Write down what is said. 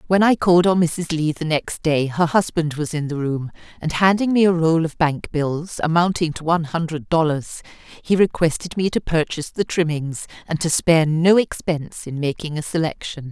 When I called on Mrs. Lee the next day, her husband was in the room, and handing me a roll of bank bills amounting to $100, he requested me to purchase the trimmings and to spare no expense in making a selection.